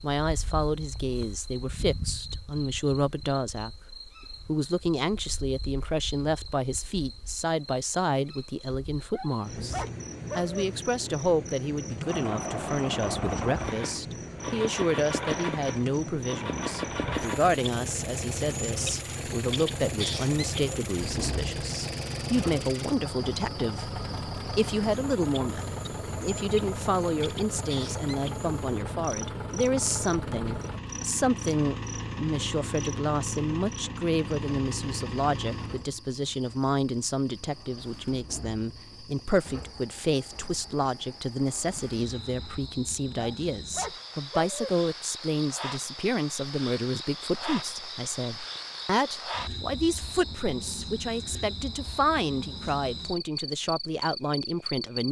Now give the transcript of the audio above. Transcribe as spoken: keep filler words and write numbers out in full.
My eyes followed his gaze. They were fixed on Monsieur Robert Darzac, who was looking anxiously at the impression left by his feet side by side with the elegant footmarks. As we expressed a hope that he would be good enough to furnish us with a breakfast, he assured us that he had no provisions, regarding us, as he said this, with a look that was unmistakably suspicious. You'd make a wonderful detective if you had a little more method. If you didn't follow your instincts and that bump on your forehead. There is something, something, Monsieur Frederick Larsen, much graver than the misuse of logic, the disposition of mind in some detectives which makes them, in perfect good faith, twist logic to the necessities of their preconceived ideas. The bicycle explains the disappearance of the murderer's big footprints, I said. At? Why, these footprints, which I expected to find, he cried, pointing to the sharply outlined imprint of a